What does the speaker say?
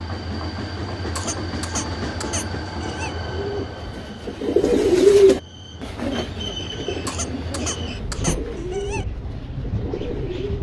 (no speech)